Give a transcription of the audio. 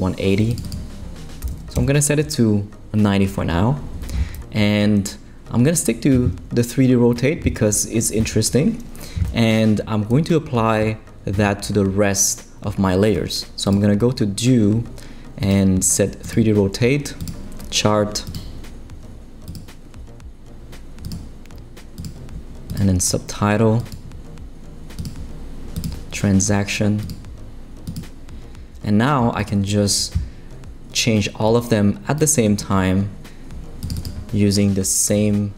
180. So I'm gonna set it to 90 for now. And I'm gonna stick to the 3D rotate because it's interesting. And I'm going to apply that to the rest of my layers. So I'm gonna go to View and set 3D rotate, chart, and then subtitle, transaction. And now I can just change all of them at the same time using the same